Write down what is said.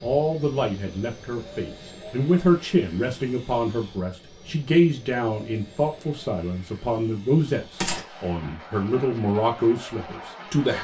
All the light had left her face, and with her chin resting upon her breast, she gazed down in thoughtful silence upon the rosettes on her little morocco slippers.